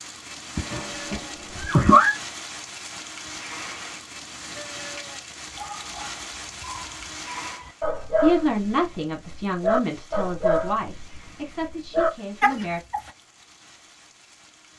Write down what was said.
He had learned nothing of this young woman to tell his old wife, except that she came from America.